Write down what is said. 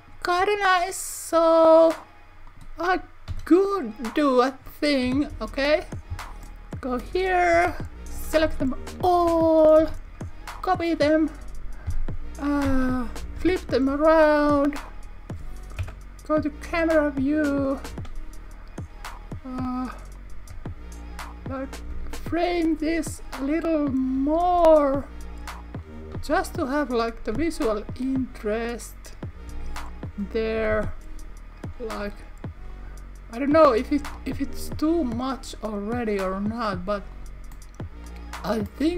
Karina is so good do a thing. Okay, go here, select them all, copy them, flip them around, go to camera view, like frame this a little more just to have like the visual interest there. Like, I don't know if it's too much already or not, but I think